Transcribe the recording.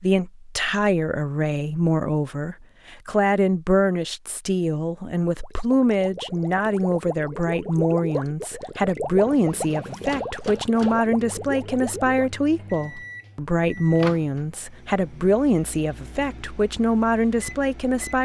The entire array, moreover, clad in burnished steel and with plumage nodding over their bright morions, had a brilliancy of effect which no modern display can aspire to equal. Bright morions had a brilliancy of effect which no modern display can aspire